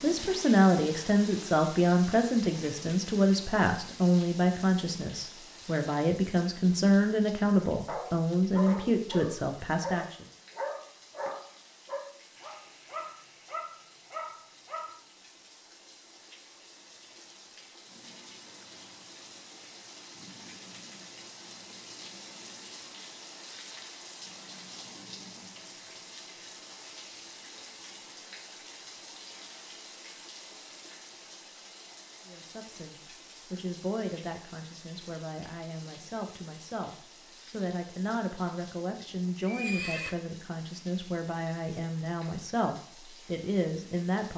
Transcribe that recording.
This personality extends itself beyond present existence to what is past only by consciousness, whereby it becomes concerned and accountable, owns and imputes to itself past actions. Substance, which is void of that consciousness whereby I am myself to myself, so that I cannot upon recollection join with that present consciousness whereby I am now myself. It is, in that